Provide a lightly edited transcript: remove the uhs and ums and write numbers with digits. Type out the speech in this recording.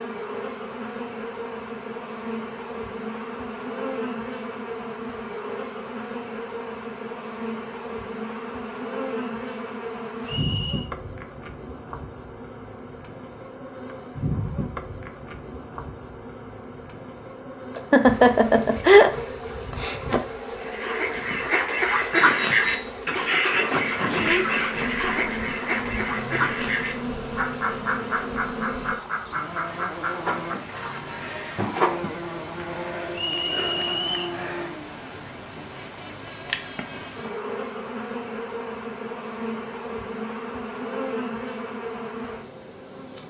(no speech)